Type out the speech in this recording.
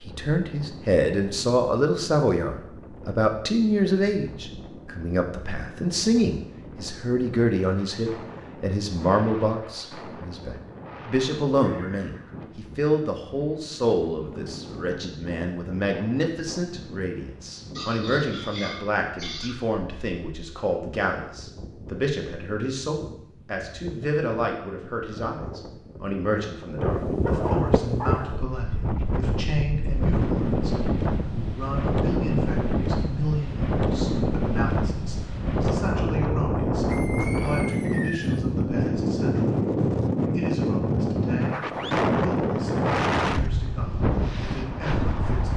He turned his head and saw a little Savoyard, about 10 years of age, coming up the path and singing, his hurdy-gurdy on his hip and his marble box on his back. Bishop alone remained. He filled the whole soul of this wretched man with a magnificent radiance. On emerging from that black and deformed thing which is called the galleys, the bishop had hurt his soul, as too vivid a light would have hurt his eyes. On emerging from the dark, of course, the Mount Calamity, with chained and mutilated, who run a million factories, a million years, but analysis is essentially erroneous, applied to conditions of the past century. It is erroneous today, and will be so for years to come.